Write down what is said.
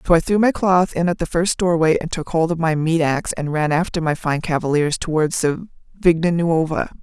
So I threw my cloth in at the first doorway and took hold of my meat axe and ran after my fine cavaliers towards the Vigna Nuova.